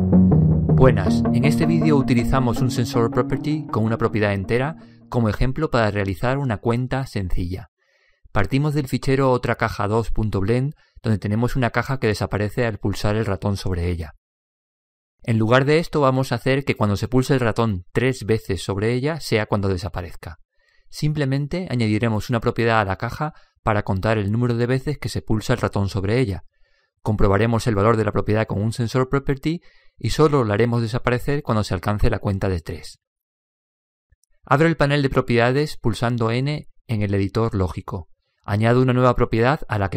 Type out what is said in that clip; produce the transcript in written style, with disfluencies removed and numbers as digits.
Buenas, en este vídeo utilizamos un sensor property con una propiedad entera como ejemplo para realizar una cuenta sencilla. Partimos del fichero otracaja2.blend donde tenemos una caja que desaparece al pulsar el ratón sobre ella. En lugar de esto vamos a hacer que cuando se pulse el ratón 3 veces sobre ella sea cuando desaparezca. Simplemente añadiremos una propiedad a la caja para contar el número de veces que se pulsa el ratón sobre ella. Comprobaremos el valor de la propiedad con un sensor property y solo la haremos desaparecer cuando se alcance la cuenta de 3. Abro el panel de propiedades pulsando N en el editor lógico. Añado una nueva propiedad a la que